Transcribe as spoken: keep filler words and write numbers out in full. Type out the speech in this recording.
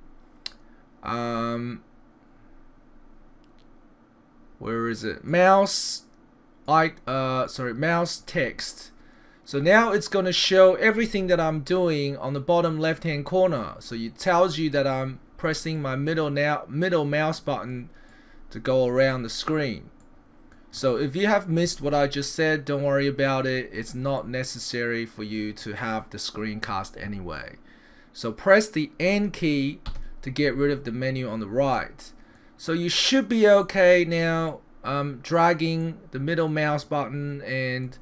Um, where is it? Mouse, I uh, sorry, mouse text. So now it's going to show everything that I'm doing on the bottom left hand corner. So it tells you that I'm pressing my middle now middle mouse button to go around the screen. So if you have missed what I just said, don't worry about it. It's not necessary for you to have the screencast anyway. So press the N key to get rid of the menu on the right. So you should be okay now um, dragging the middle mouse button and